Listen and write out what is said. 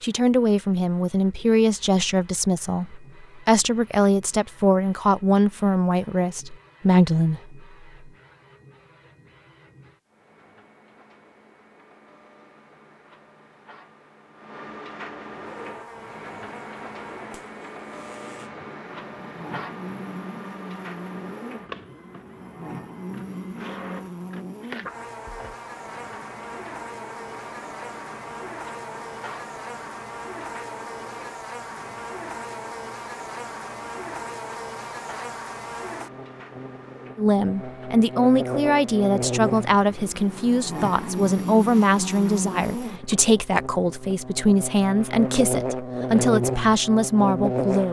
She turned away from him with an imperious gesture of dismissal. Esterbrook Elliott stepped forward and caught one firm white wrist. Magdalene. Limb, and the only clear idea that struggled out of his confused thoughts was an overmastering desire to take that cold face between his hands and kiss it until its passionless marble glowed.